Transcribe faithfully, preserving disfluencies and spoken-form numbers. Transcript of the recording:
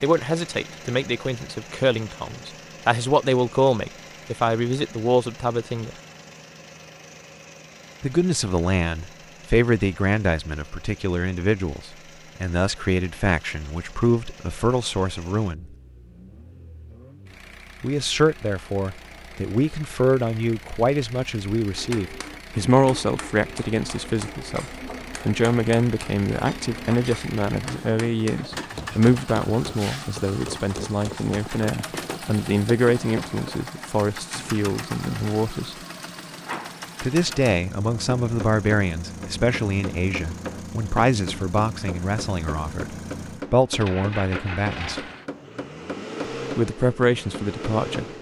They won't hesitate to make the acquaintance of curling tongs. That is what they will call me, if I revisit the walls of Tabatinga. The goodness of the land favored the aggrandizement of particular individuals, and thus created faction which proved a fertile source of ruin. We assert, therefore, that we conferred on you quite as much as we received. His moral self reacted against his physical self, and Jerome again became the active, energetic man of his earlier years, and moved about once more as though he had spent his life in the open air, under the invigorating influences of forests, fields, and the waters. To this day, among some of the barbarians, especially in Asia, when prizes for boxing and wrestling are offered, belts are worn by the combatants. With the preparations for the departure,